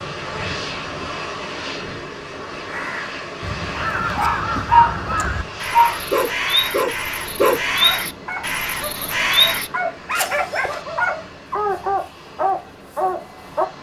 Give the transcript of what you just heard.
(no speech)